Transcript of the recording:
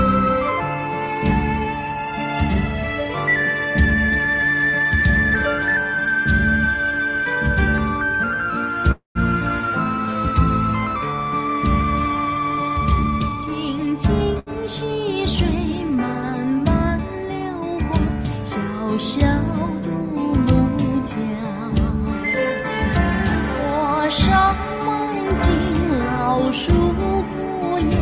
(no speech)